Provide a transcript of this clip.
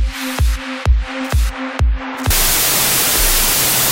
(no speech)